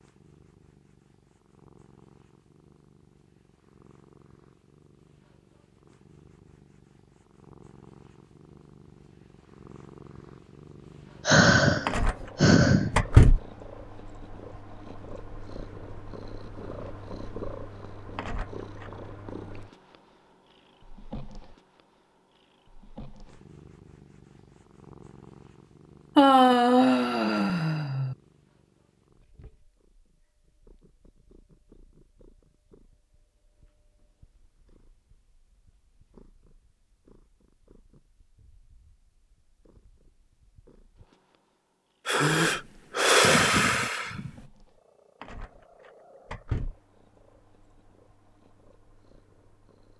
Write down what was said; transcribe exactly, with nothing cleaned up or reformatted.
Uh,